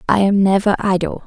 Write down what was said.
I am never idle.